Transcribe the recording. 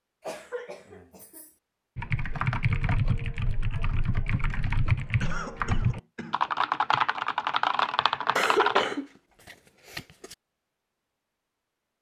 (no speech)